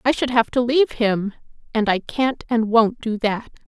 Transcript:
I should have to leave him, and I can't and won't do that.